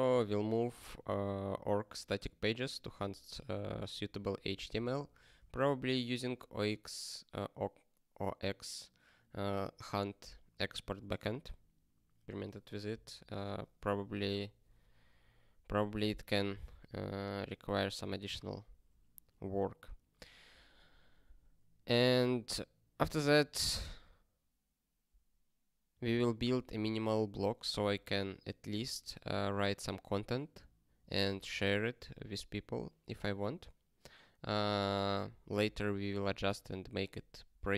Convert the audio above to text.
We'll move org static pages to host suitable HTML, probably using OX hunt export backend. Experimented with it. Probably it can require some additional work. And after that, we will build a minimal blog so I can at least write some content and share it with people if I want. Later we will adjust and make it